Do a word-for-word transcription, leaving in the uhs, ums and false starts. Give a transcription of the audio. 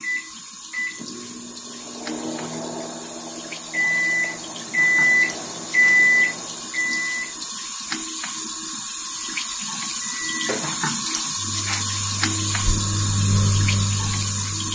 (no speech)